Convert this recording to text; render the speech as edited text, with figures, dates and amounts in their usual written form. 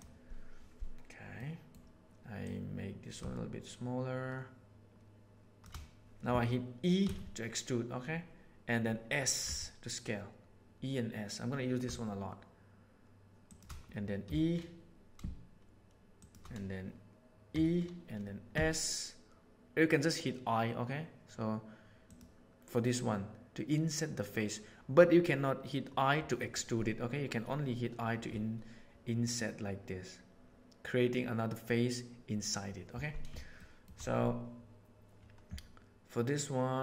Okay, I make this one a little bit smaller. Now I hit E to extrude, okay, and then S to scale. E and S. I'm gonna use this one a lot. And then E, and then E, and then S. You can just hit I, okay? So for this one, to inset the face, but you cannot hit I to extrude it, okay? You can only hit I to inset like this, creating another face inside it, okay? So for this one,